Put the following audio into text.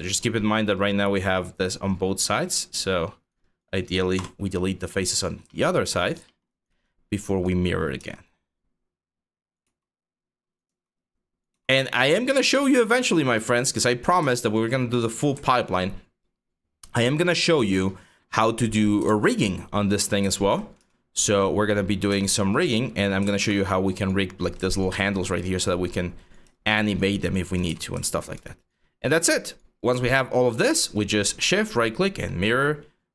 just keep in mind that right now we have this on both sides. So ideally, we delete the faces on the other side before we mirror it again. And I am going to show you eventually, my friends, because I promised that we were going to do the full pipeline. I am going to show you how to do a rigging on this thing as well. So we're going to be doing some rigging, and I'm going to show you how we can rig like those little handles right here so that we can animate them if we need to and stuff like that. And that's it. Once we have all of this, we just shift, right click and mirror